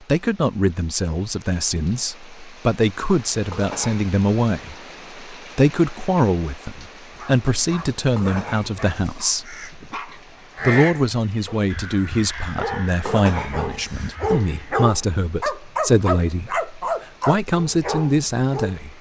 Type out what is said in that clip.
They could not rid themselves of their sins, but they could set about sending them away. They could quarrel with them and proceed to turn them out of the house. The Lord was on his way to do his part in their final punishment. "Tell me, Master Herbert," said the lady, "why comes it in this our day